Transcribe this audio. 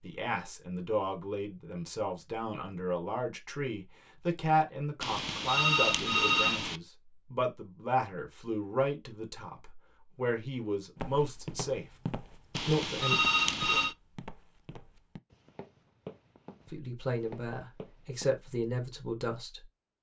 The ass and the dog laid themselves down under a large tree. The cat and the cock climbed up into the branches, but the latter flew right to the top, where he was most safe. Plain and bare, except for the inevitable dust.